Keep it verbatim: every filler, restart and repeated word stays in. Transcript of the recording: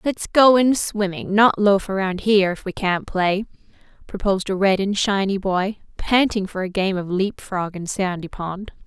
Let's go in swimming, not loaf around here if we can't play, proposed a red and shiny boy, panting for a game of leapfrog in Sandy Pond.